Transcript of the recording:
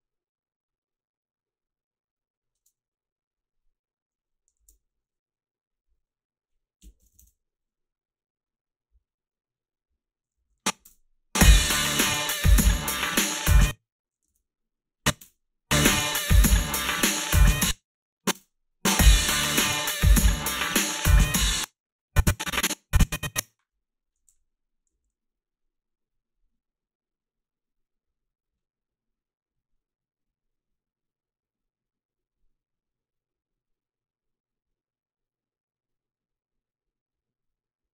(no speech)